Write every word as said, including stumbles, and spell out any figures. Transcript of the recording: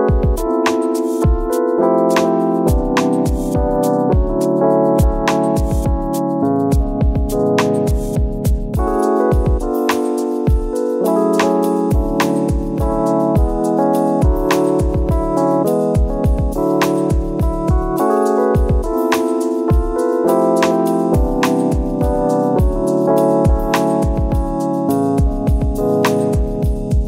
(no speech)